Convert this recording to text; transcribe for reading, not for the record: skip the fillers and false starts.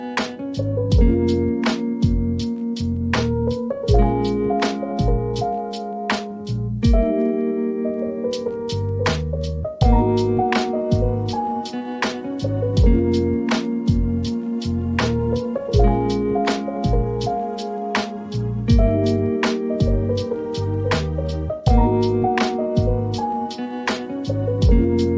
(no speech)